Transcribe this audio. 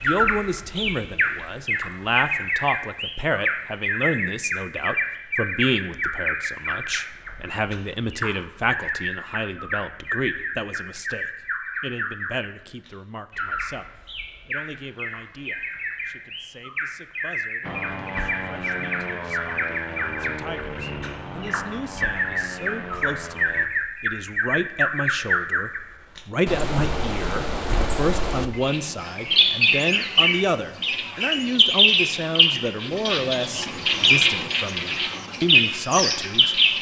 The old one is tamer than it was, and can laugh and talk like the parrot, having learned this, no doubt, from being with the parrot so much, and having the imitative faculty in a highly developed degree. That was a mistake. It had been better to keep the remark to myself. It only gave her an idea. She could save the sick buzzard and give fresh meat to the despondent lions and tigers. And this new sound is so close to me. It is right at my shoulder, right at my ear, first on one side and then on the other. And I'm used only to sounds that are more or less distant from me. Dreaming solitudes